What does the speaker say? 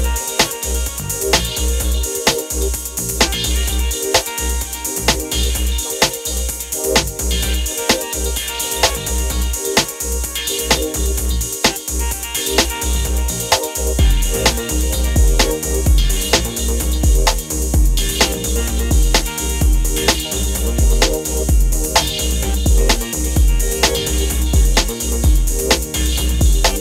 (no speech)